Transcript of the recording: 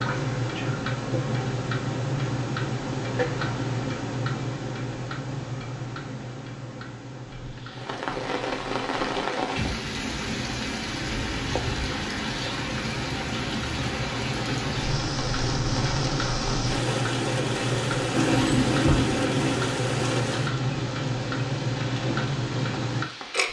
(no speech)